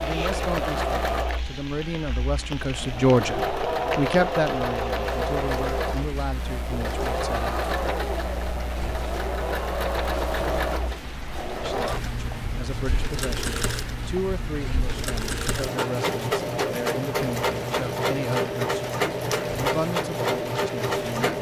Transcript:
In this northeast to the meridian of the western coast of Georgia. We kept that meridian until we were in the latitude from which we had set out. As a British possession, 2 or 3 English families took up their residence there independently of any other British. An abundance of all was to